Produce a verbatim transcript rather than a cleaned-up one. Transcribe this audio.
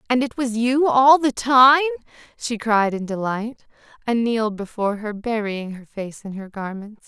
"And it was you all the time?" she cried in delight. I kneeled before her, burying her face in her garments.